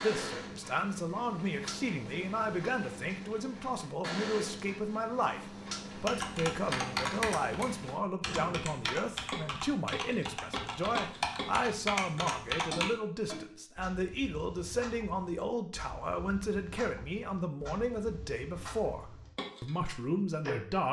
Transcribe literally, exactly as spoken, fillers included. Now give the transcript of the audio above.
This circumstance alarmed me exceedingly, and I began to think it was impossible for me to escape with my life. But, recovering a little, I once more looked down upon the earth, and to my inexpressible joy, I saw Margate at a little distance, and the eagle descending on the old tower whence it had carried me on the morning of the day before. Mushrooms and their dark